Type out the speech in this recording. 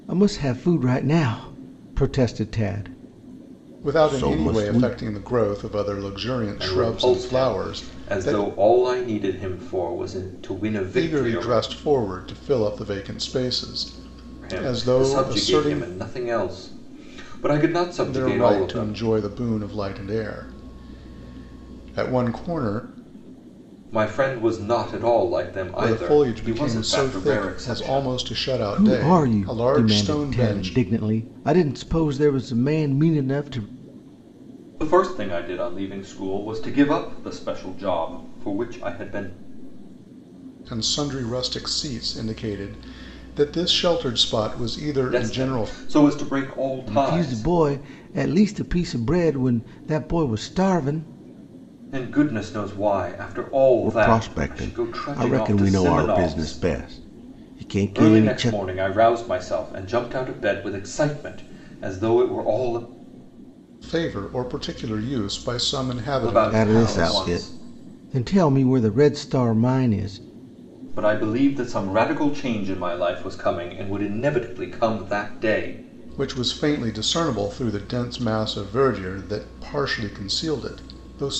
I must have food right now, protested Tad. Without in any way affecting the growth of other luxuriant shrubs and flowers, as though all I needed him for was to win a victory. Eagerly dressed forward to fill up the vacant spaces, as though asserting him and nothing else. But I could not subjugate all of them. To enjoy the boon of light and air. At one corner, my friend was not at all like them either. The foliage became so thick as almost to shut out day. Who are you? A large stone bench. Indignantly. I didn't suppose there was a man mean enough to... The first thing I did on leaving school was to give up the special job for which I had been. And sundry rustic seats indicated that this sheltered spot was either in general... So as to break all ties. Refused the boy at least a piece of bread when that boy was starving. And goodness knows why, after all that, prospecting. I reckon we know our business best. You can't get any next morning I roused myself and jumped out of bed with excitement, as though it were all a favor or particular use by some inhabitant out of this outfit. Then tell me where the Red Star Mine is. But I believed that some radical change in my life was coming and would inevitably come that day. Which was faintly discernible through the dense mass of verdure that partially concealed it. Though